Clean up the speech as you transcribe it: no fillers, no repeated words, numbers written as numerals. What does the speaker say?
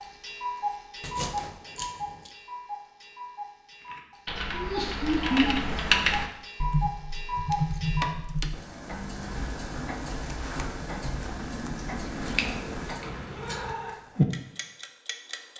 (no speech)